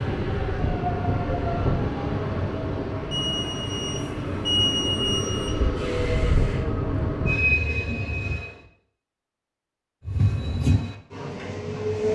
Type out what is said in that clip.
(no speech)